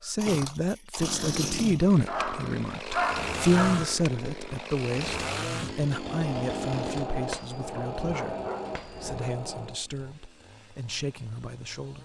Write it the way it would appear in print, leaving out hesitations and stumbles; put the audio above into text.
Say, that fits like a T, don't it? He remarked, feeling the set of it at the waist, and eyeing it from a few paces with real pleasure, said Hansen, disturbed, and shaking her by the shoulder.